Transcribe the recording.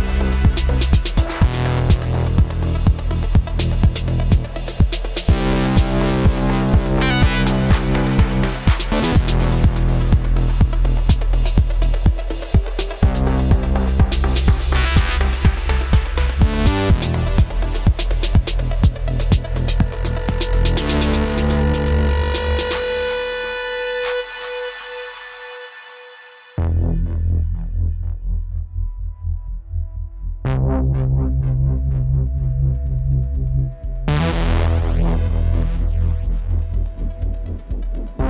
(no speech)